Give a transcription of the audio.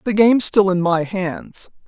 The game's still in my hands.